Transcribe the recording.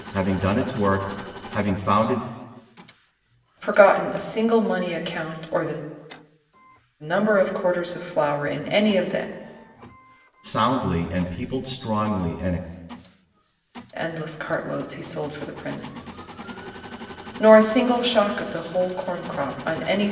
having done its work, having forgotten a single money account or the number of quarters of flour in any of them, soundly and peopled strongly and endless cartloads he sold for the prince, nor a single shock of the whole corn crop on any